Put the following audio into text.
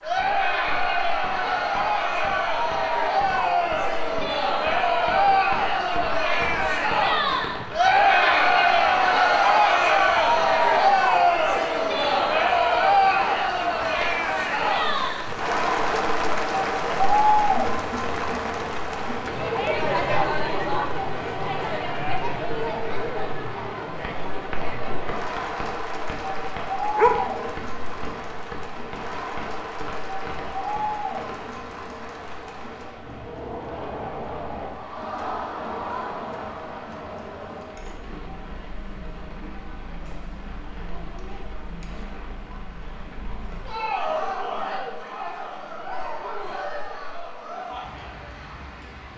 (no speech)